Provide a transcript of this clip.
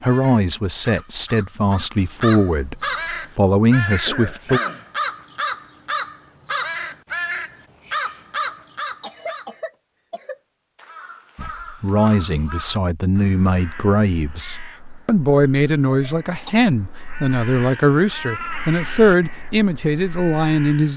Her eyes were set steadfastly forward, following her swift thought. Rising beside the new-made graves. One boy made a noise like a hen, another like a rooster, and a third imitated a lion in his